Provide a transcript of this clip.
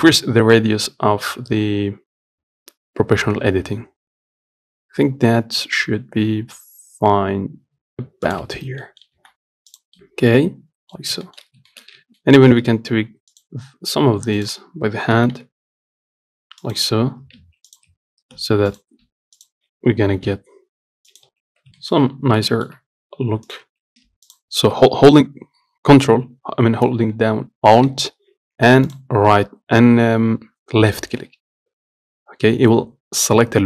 increase the radius of the proportional editing. I think that should be fine about here. Okay, like so. And even we can tweak some of these by the hand, like so, so that we're gonna get some nicer look. So holding Control, holding down Alt and right and left click. Okay, it will select a